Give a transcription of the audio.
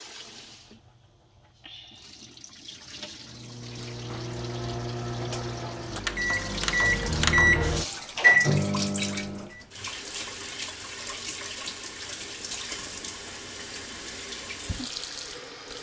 (no speech)